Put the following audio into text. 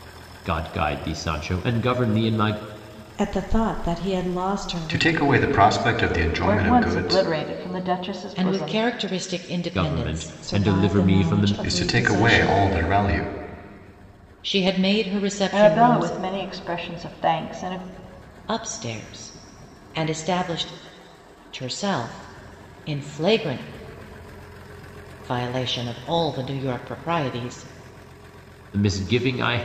God guide thee, Sancho, and govern thee in my... At the thought that he had lost her... To take away the prospect of the enjoyment of goods... obliterated from the Duchess's bosom. And with characteristic independence... Government, and deliver me from the... Is to take away all their value. She had made her reception rooms... with many expressions of thanks and... upstairs, and established herself in flagrant violation of all the New York proprieties. The misgiving I